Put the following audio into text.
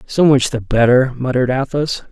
"So much the better," muttered Athos.